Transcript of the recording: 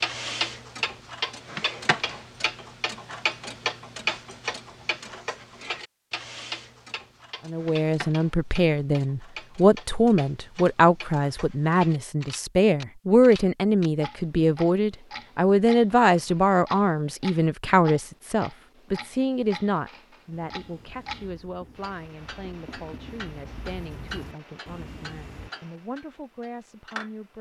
Unawares and unprepared then. What torment, what outcries, what madness and despair! Were it an enemy that could be avoided, I would then advise to borrow arms, even of cowardice itself. But seeing it is not, and that it will catch you as well flying and playing the poltroon as standing to it like an honest man, and the wonderful grass upon your breast,